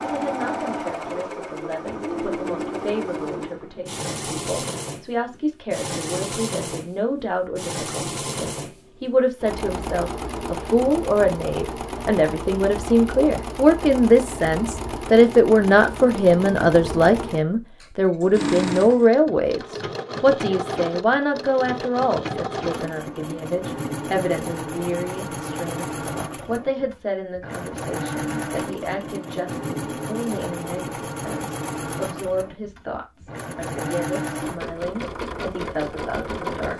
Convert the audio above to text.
did not have characteristics of Levin's was the most favorable interpretation of people. Swiatkowski's character would have presented no doubt or difficulty to him. He would have said to himself, a fool or a knave, and everything would have seemed clear. Work in this sense, that if it were not for him and others like him, there would have been no railways. What do you say? Why not go after all? Said Stepan Arkadyevitch, evidently weary and strained. What they had said in the conversation, that he acted justly only in a negative sense, absorbed his thoughts. Arkadyevitch, smiling, as he felt about it in the dark.